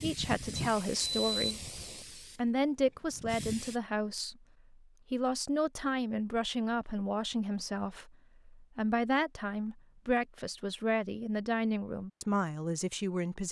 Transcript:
Each had to tell his story. And then Dick was led into the house. He lost no time in brushing up and washing himself, and by that time breakfast was ready in the dining room. Smile as if she were in possession.